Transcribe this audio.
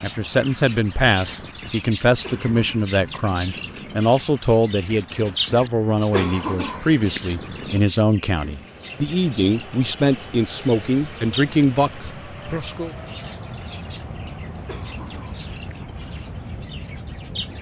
After sentence had been passed, he confessed the commission of that crime and also told that he had killed several runaway Negroes previously in his own county. The evening we spent in smoking and drinking vodka. Prosco.